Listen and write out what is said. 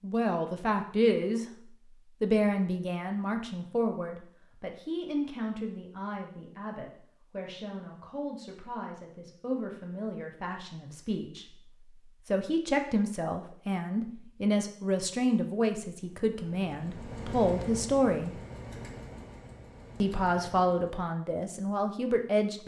Well, the fact is, the Baron began, marching forward, but he encountered the eye of the abbot, where shone a cold surprise at this overfamiliar fashion of speech. So he checked himself and, in as restrained a voice as he could command, told his story. A pause followed upon this, and while Hubert edged